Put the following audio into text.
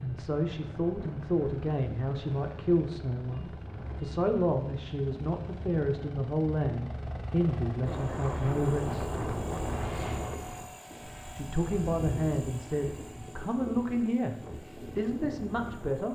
And so she thought and thought again how she might kill Snow White. For so long as she was not the fairest in the whole land, envy let her have no rest. She took him by the hand and said, "Come and look in here. Isn't this much better?"